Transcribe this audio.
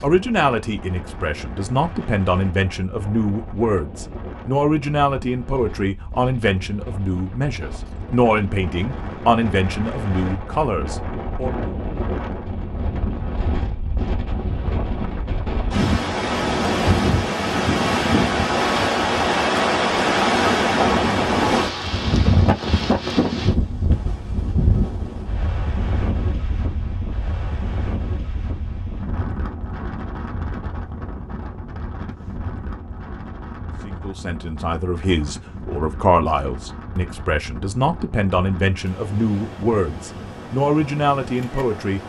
Originality in expression does not depend on invention of new words, nor originality in poetry on invention of new measures, nor in painting on invention of new colors. Sentence either of his or of Carlyle's in expression does not depend on invention of new words, nor originality in poetry